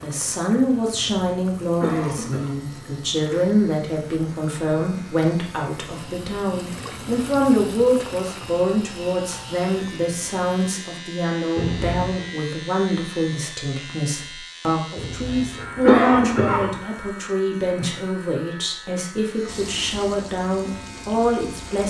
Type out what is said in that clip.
The sun was shining gloriously. The children that had been confirmed went out of the town, and from the wood was borne towards them the sounds of the unknown bell with wonderful distinctness. Bark of trees, a large wild apple tree bent over it as if it would shower down all its blessings